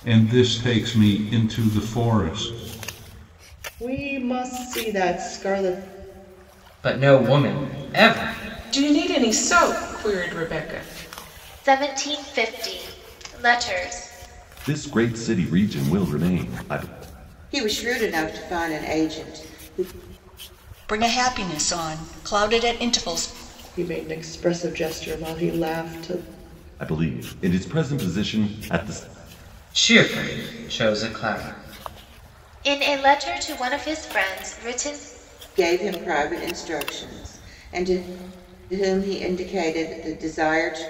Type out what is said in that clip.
And this takes me into the forest. We must see that, Scarlet. But no woman, ever. Do you need any soap? Queried Rebecca. 1750. Letters. This great city region will remain. He was shrewd enough to find an agent who bring a happiness on, clouded at intervals. He made an expressive gesture while he laughed. I believe, in its present position at the... Cheerfully chose a Clara. In a letter to one of his friends, written... Gave him private instructions, and to whom he indicated the desire to